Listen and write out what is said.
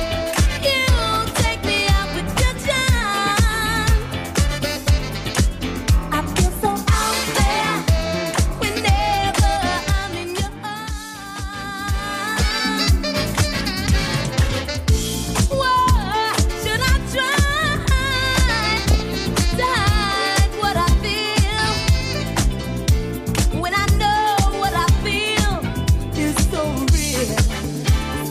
(no speech)